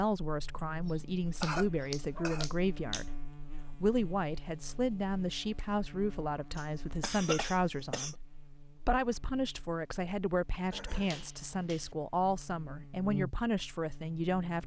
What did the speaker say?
Belle's worst crime was eating some blueberries that grew in the graveyard. Willie White had slid down the sheep house roof a lot of times with his Sunday trousers on. But I was punished for it because I had to wear patched pants to Sunday school all summer, and when you're punished for a thing, you don't have